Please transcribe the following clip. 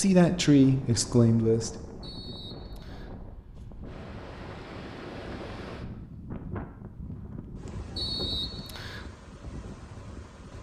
"See that tree?" exclaimed List.